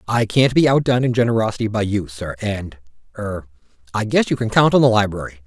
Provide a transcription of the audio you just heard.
I can't be outdone in generosity by you, sir, and, I guess you can count on the library.